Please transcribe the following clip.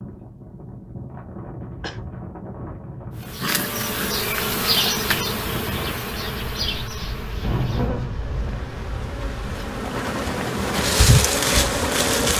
(no speech)